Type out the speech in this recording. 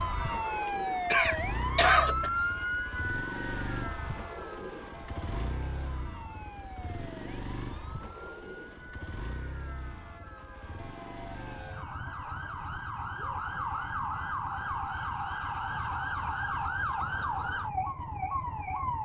(no speech)